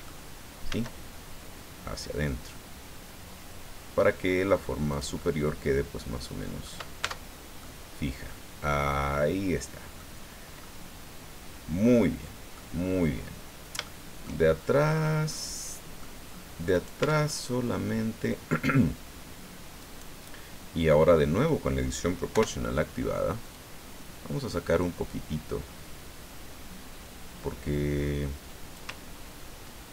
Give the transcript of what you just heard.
¿sí? Hacia adentro, para que la forma superior quede pues más o menos fija. Ahí está. Muy bien, muy bien. De atrás solamente y ahora de nuevo con la edición proporcional activada, vamos a sacar un poquitito, porque